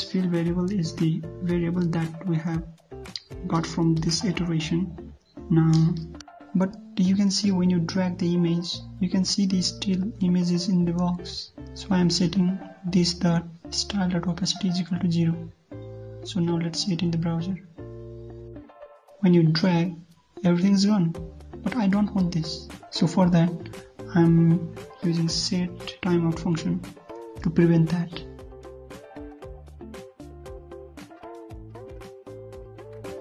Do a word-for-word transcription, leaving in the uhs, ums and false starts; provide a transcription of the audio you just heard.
field variable is the variable that we have got from this iteration now. But you can see when you drag the image, you can see the still images in the box. So I am setting this dot style dot opacity is equal to zero. So now let's see it in the browser. When you drag, everything is gone, but I don't want this. So for that, I'm using set timeout function to prevent that.